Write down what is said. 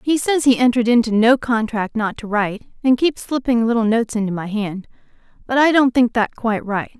He says he entered into no contract not to write and keeps slipping little notes into my hand, but I don't think that quite right.